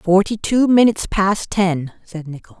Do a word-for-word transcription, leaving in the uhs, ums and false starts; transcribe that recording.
Forty-two minutes past ten, said Nickel.